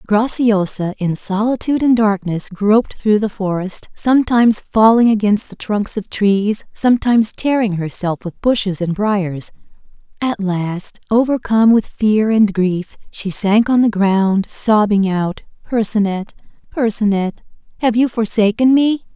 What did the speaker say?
Graciosa, in solitude and darkness, groped through the forest, sometimes falling against the trunks of trees, sometimes tearing herself with bushes and briars. At last, overcome with fear and grief, she sank on the ground, sobbing out, "Percinet, Percinet, have you forsaken me?"